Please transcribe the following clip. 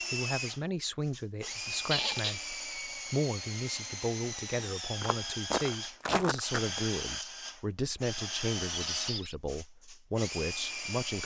He will have as many swings with it as the scratch man. More if he misses the ball altogether upon 1 or 2 tees. It was a sort of ruin, where dismantled chambers were distinguishable, one of which, much in